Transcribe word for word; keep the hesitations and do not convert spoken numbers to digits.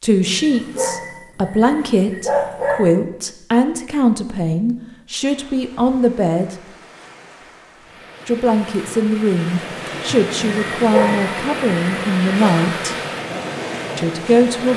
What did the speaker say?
Two sheets, a blanket, quilt and counterpane should be on the bed. Your blankets in the room should you require more covering in the night. Should go to a